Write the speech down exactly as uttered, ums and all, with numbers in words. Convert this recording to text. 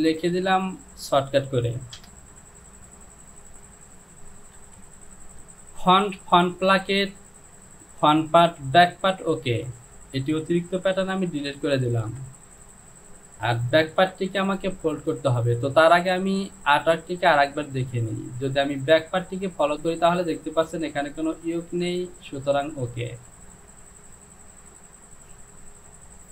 লিখে দিলাম শর্টকাট করে font font placket font part back part ওকে এটি অতিরিক্ত প্যাটার্ন আমি ডিলিট করে দিলাম আর ব্যাক পার্টটিকে আমাকে ফোল্ড করতে হবে তো তার আগে আমি আর্টওয়ার্কটিকে আরেকবার দেখে নিই যদি আমি ব্যাক পার্টটিকে ফলো করি তাহলে দেখতে পাচ্ছেন এখানে কোনো ইউক নেই সুতরাং ওকে